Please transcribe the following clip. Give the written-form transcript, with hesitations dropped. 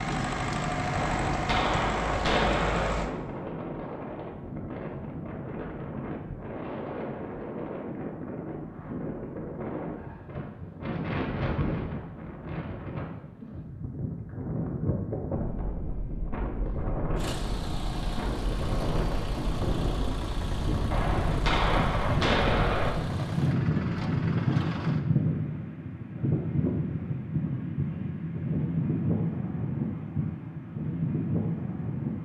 (no speech)